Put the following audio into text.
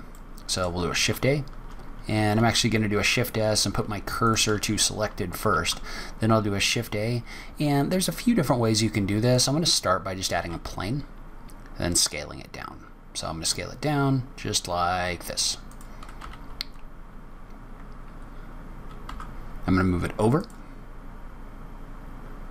So we'll do a Shift A. And I'm actually going to do a Shift S and put my cursor to selected first. Then I'll do a Shift A. And there's a few different ways you can do this. I'm going to start by just adding a plane and then scaling it down. So I'm going to scale it down just like this. I'm going to move it over.